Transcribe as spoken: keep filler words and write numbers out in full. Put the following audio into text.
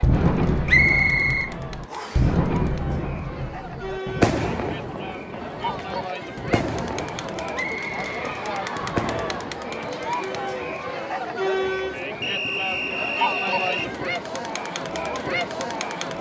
(no speech)